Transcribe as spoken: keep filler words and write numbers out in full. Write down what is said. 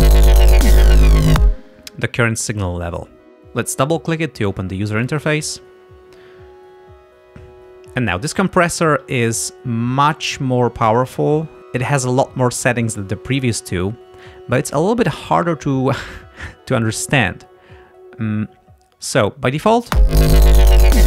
the current signal level. Let's double click it to open the user interface. And now this compressor is much more powerful. It has a lot more settings than the previous two, but it's a little bit harder to, to understand. Um, so by default,